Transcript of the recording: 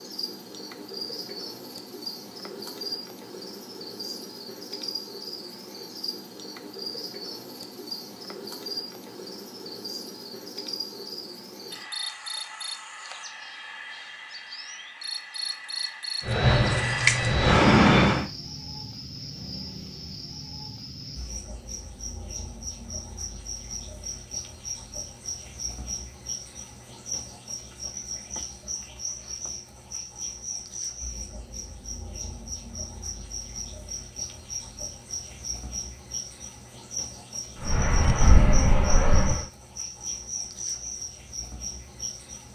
(no speech)